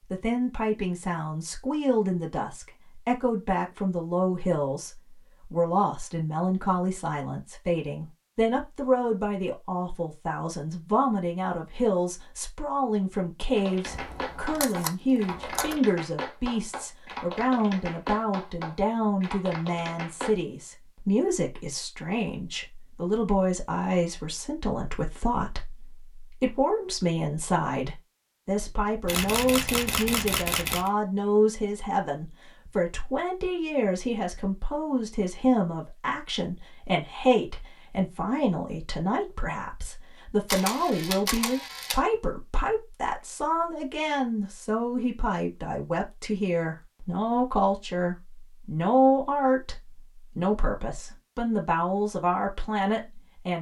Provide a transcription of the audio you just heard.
The thin piping sounds squealed in the dusk, echoed back from the low hills, were lost in melancholy silence, fading. Then up the road by the awful thousands, vomiting out of hills, sprawling from caves, curling huge fingers of beasts around and about and down to the man-cities. Music is strange. The little boy's eyes were scintillant with thought. It warms me inside. This piper knows his music as a god knows his heaven. For 20 years he has composed his hymn of action and hate, and finally, tonight perhaps, the finale will be, "Piper, pipe that song again." So he piped, I wept to hear. No culture, no art, no purpose. Open the bowels of our planet